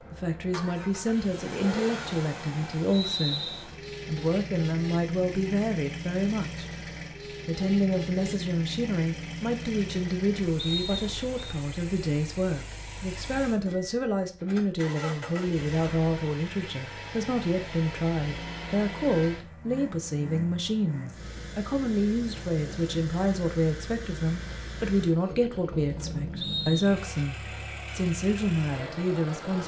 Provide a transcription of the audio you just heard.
The factories might be centres of intellectual activity also, and work in them might well be varied very much. The tending of the necessary machinery might to each individual be but a short part of the day's work. The experiment of a civilized community living wholly without art or literature has not yet been tried. They are called labour-saving machines, a commonly used phrase which implies what we expect of them, but we do not get what we expect. As irksome, since social morality, the response